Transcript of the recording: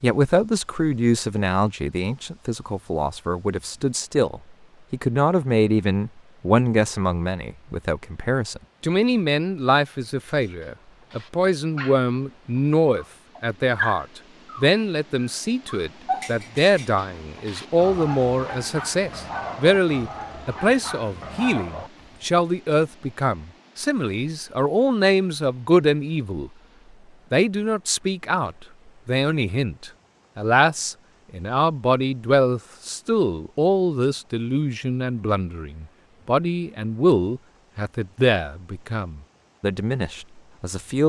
Yet without this crude use of analogy, the ancient physical philosopher would have stood still. He could not have made even one guess among many without comparison. To many men, life is a failure. A poisoned worm gnaweth at their heart. Then let them see to it that their dying is all the more a success. Verily, a place of healing shall the earth become. Similes are all names of good and evil. They do not speak out, they only hint. Alas, in our body dwelleth still all this delusion and blundering. Body and will hath it there become. They're diminished as a field